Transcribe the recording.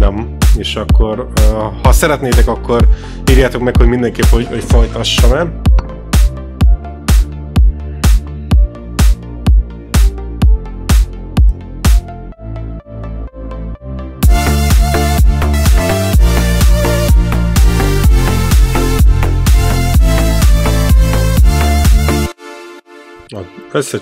Nem. És akkor, ha szeretnétek, akkor írjátok meg, hogy mindenképp, hogy folytassam-e.